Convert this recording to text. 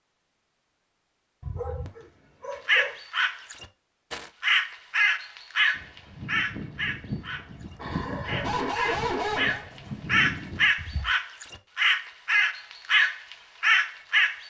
(no speech)